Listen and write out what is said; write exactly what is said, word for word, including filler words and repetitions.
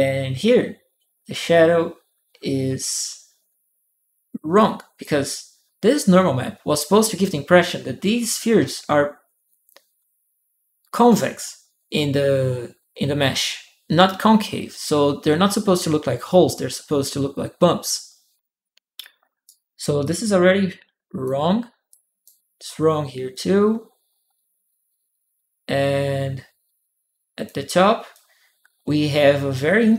And here, the shadow is wrong, because this normal map was supposed to give the impression that these spheres are convex in the in the mesh, not concave. So they're not supposed to look like holes, they're supposed to look like bumps. So this is already wrong. It's wrong here too. And at the top, we have a very